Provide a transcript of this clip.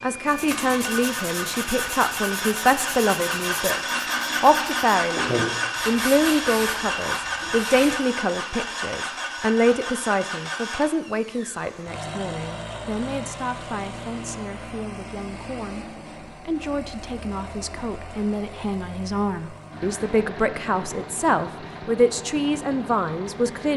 As Kathy turned to leave him, she picked up one of his best beloved new books, Off to Fairyland, in blue and gold covers, with daintily coloured pictures, and laid it beside him for a pleasant waking sight the next morning. Then they had stopped by a fence near a field of young corn, and George had taken off his coat and let it hang on his arm. The big brick house itself, with its trees and vines, was clearly